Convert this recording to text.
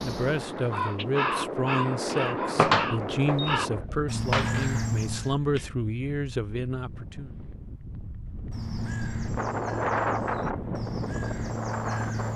Abreast of the rib-sprung sex, the genius of purse lightning may slumber through years of inopportunity.